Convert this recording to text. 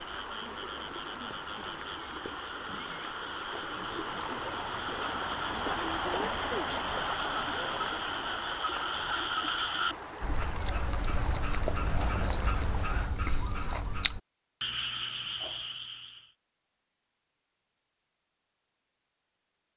(no speech)